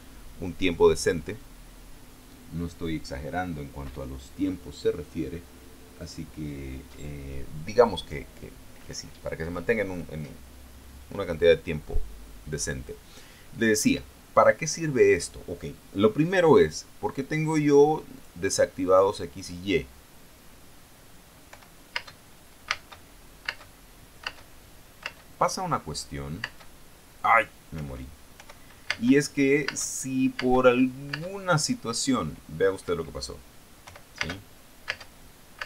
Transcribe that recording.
un tiempo decente. No estoy exagerando en cuanto a los tiempos se refiere, así que digamos que sí, para que se mantengan en una cantidad de tiempo decente. Le decía, ¿para qué sirve esto? Ok, lo primero es, ¿por qué tengo yo desactivados X y Y? Pasa una cuestión. ¡Ay! Me morí. Y es que si por alguna situación, vea usted lo que pasó, ¿sí?